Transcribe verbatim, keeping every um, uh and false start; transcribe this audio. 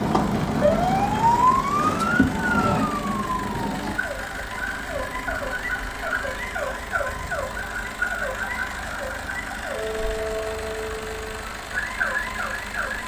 (no speech)